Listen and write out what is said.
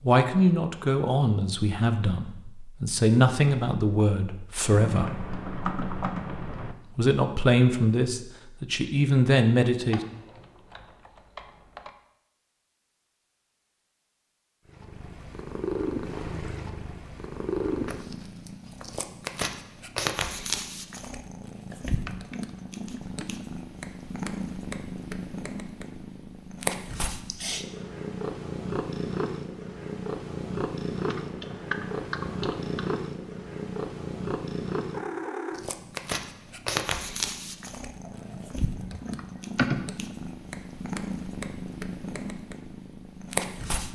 Why can you not go on as we have done and say nothing about the word forever? Was it not plain from this that she even then meditated?